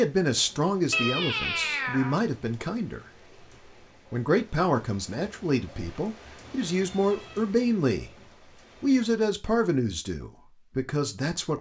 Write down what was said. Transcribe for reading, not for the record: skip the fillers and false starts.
had been as strong as the elephants, we might have been kinder. When great power comes naturally to people, it is used more urbanely. We use it as parvenus do, because that's what